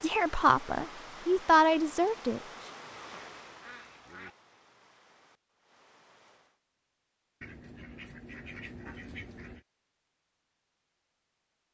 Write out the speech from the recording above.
Dear Papa, you thought I deserved it.